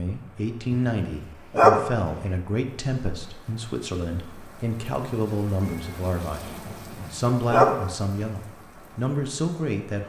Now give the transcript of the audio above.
1890, there fell in a great tempest in Switzerland incalculable numbers of larvae, some black and some yellow, numbers so great that